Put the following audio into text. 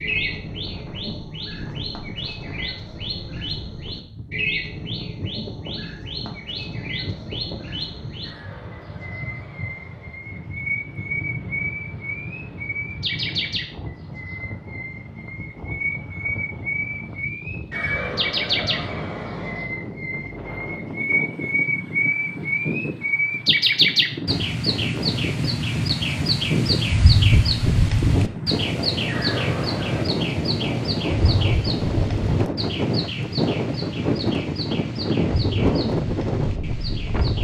(no speech)